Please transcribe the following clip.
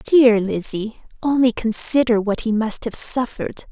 Dear Lizzie, only consider what he must have suffered.